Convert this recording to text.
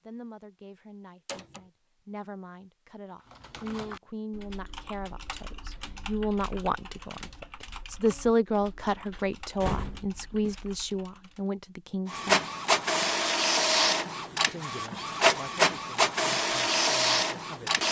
Then the mother gave her a knife and said, "Never mind, cut it off. When you are queen, you will not care about toes. You will not want to go on foot." So the silly girl cut her great toe off and squeezed the shoe on and went to the king's son. Singular. My